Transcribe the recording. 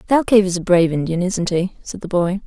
"Thalcave is a brave Indian, isn't he?" said the boy.